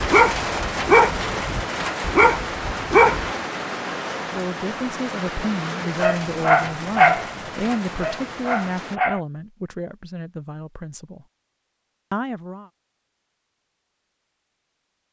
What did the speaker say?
There were differences of opinion regarding the origin of life and the particular natural element which represented the vital principle. The eye of Ra